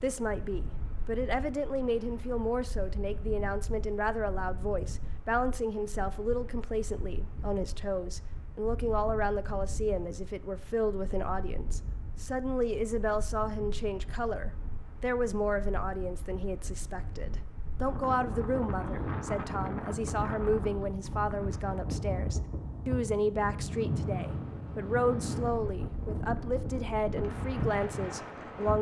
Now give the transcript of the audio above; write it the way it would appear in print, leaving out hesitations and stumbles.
This might be, but it evidently made him feel more so to make the announcement in rather a loud voice, balancing himself a little complacently on his toes, and looking all around the Colosseum as if it were filled with an audience. Suddenly, Isabelle saw him change color. There was more of an audience than he had suspected. "Don't go out of the room, Mother," said Tom, as he saw her moving when his father was gone upstairs. Choose any back street today, but rode slowly, with uplifted head and free glances, along